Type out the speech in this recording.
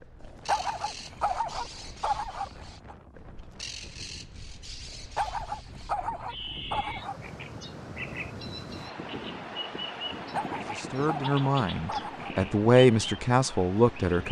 Disturbed in her mind at the way Mr. Caswell looked at her